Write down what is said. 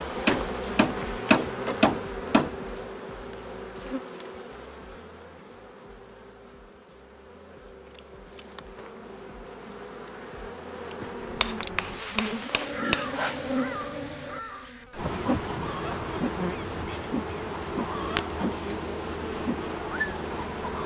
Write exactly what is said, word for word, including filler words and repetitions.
(no speech)